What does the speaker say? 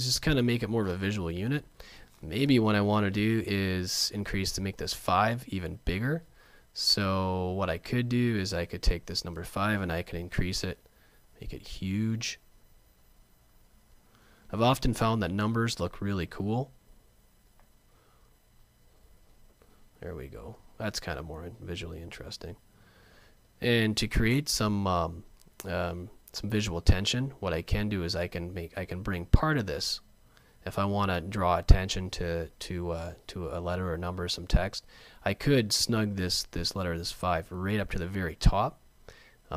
just kind of make it more of a visual unit. Maybe what I want to do is increase to make this 5 even bigger. So what I could do is I could take this number 5 and I can increase it, make it huge. I've often found that numbers look really cool. There we go. That's kind of more visually interesting. And to create some visual tension, what I can do is I can bring part of this. If I want to draw attention to a letter or a number or some text, I could snug this letter, this 5, right up to the very top.